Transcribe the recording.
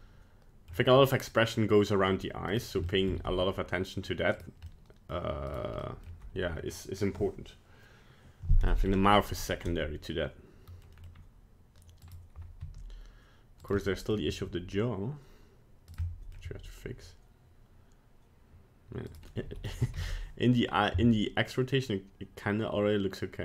I think a lot of expression goes around the eyes, so paying a lot of attention to that, yeah, is important. I think the mouth is secondary to that. Of course, there's still the issue of the jaw, which we have to fix. In the X rotation, it kind of already looks okay.